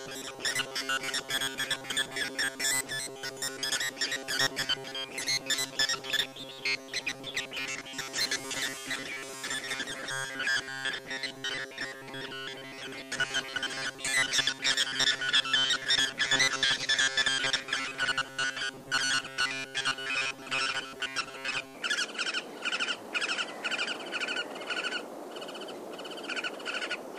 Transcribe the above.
(no speech)